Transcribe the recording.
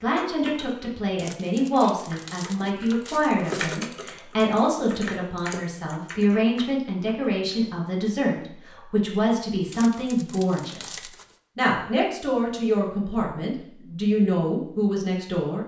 Blanche undertook to play as many waltzes as might be required of her, and also took it upon herself the arrangement and decoration of the dessert, which was to be something gorgeous. "Now, next door to your compartment. Do you know who was next door?"